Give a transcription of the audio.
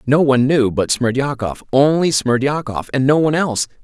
No one knew but Smerdyakov, only Smerdyakov, and no one else.